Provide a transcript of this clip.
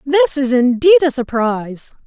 This is indeed a surprise.